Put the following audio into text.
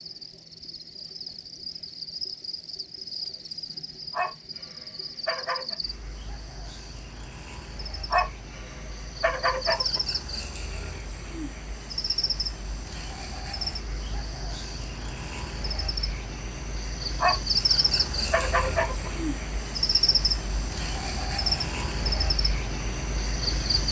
(no speech)